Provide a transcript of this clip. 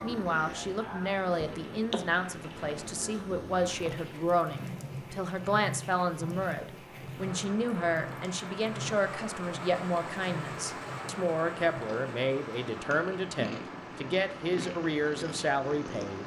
Meanwhile, she looked narrowly at the ins and outs of the place to see who it was she had heard groaning, till her glance fell on Zumurrud, when she knew her, and she began to show her customers yet more kindness. Once more, Kepler made a determined attempt to get his arrears of salary paid,